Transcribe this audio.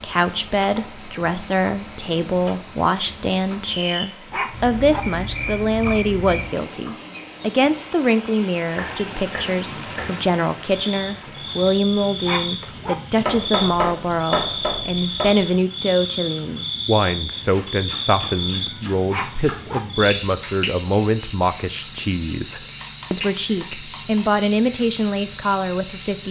couch bed, dresser, table, washstand, chair. Of this much, the landlady was guilty. Against the wrinkly mirror stood pictures of General Kitchener, William Muldoon, the Duchess of Marlborough, and Benvenuto Cellini. Wine soaked and softened rolled pits of bread mustard of moment mawkish cheese. Were cheap, and bought an imitation lace collar with a 50